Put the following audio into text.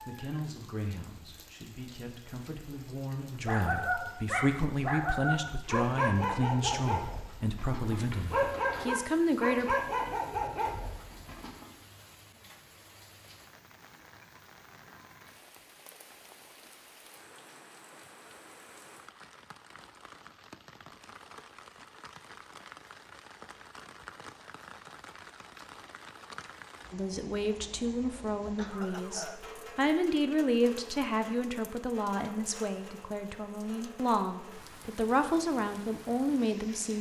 The kennels of greyhounds should be kept comfortably warm and dry, be frequently replenished with dry and clean straw, and properly ventilated. He has come the greater... as it waved to and fro in the breeze. I am indeed relieved to have you interpret the law in this way, declared Tourmaline. Long, but the ruffles around him only made them seem